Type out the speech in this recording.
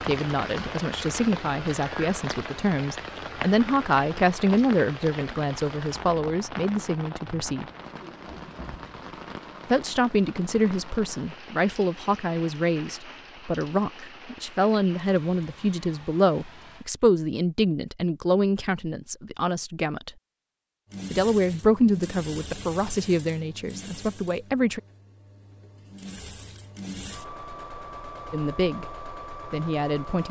David nodded, as much to signify his acquiescence with the terms, and then Hawkeye, casting another observant glance over his followers, made the signal to proceed. Without stopping to consider his person, the rifle of Hawkeye was raised, but a rock, which fell on the head of one of the fugitives below, exposed the indignant and glowing countenance of the honest Gamut. The Delawares broke into the cover with the ferocity of their natures, and swept away every trace in the big. Then he added, pointing